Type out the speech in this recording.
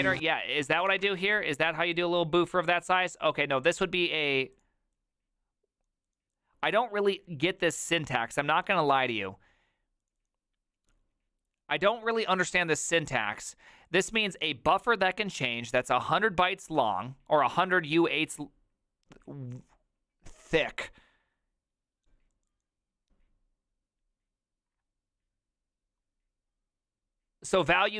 Yeah, is that what I do here? Is that how you do a little boofer of that size? Okay, no, this would be a... I don't really get this syntax. I'm not going to lie to you. I don't really understand this syntax. This means a buffer that can change that's 100 bytes long or 100 U8s thick. So value